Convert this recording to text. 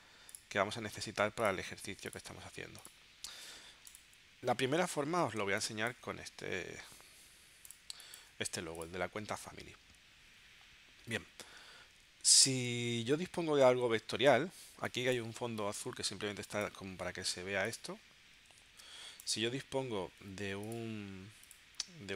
que vamos a necesitar para el ejercicio que estamos haciendo. La primera forma os lo voy a enseñar con este logo, el de la cuenta Family. Bien, si yo dispongo de algo vectorial, aquí hay un fondo azul que simplemente está como para que se vea esto. Si yo dispongo de un